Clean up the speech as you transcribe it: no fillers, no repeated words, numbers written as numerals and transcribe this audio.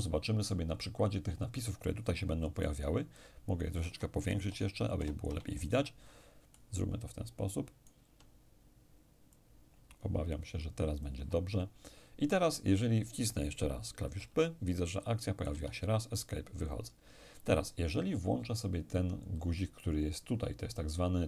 Zobaczymy sobie na przykładzie tych napisów, które tutaj się będą pojawiały. Mogę je troszeczkę powiększyć jeszcze, aby je było lepiej widać. Zróbmy to w ten sposób. Obawiam się, że teraz będzie dobrze. I teraz, jeżeli wcisnę jeszcze raz klawisz P, widzę, że akcja pojawiła się raz, Escape, wychodzę. Teraz, jeżeli włączę sobie ten guzik, który jest tutaj, to jest tak zwany